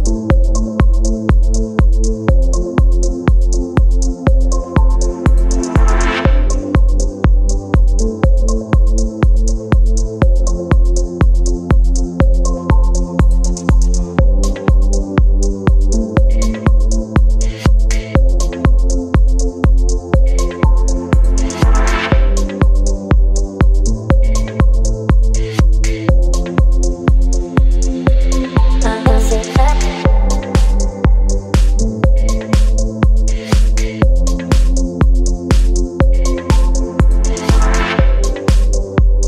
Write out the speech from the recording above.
(no speech)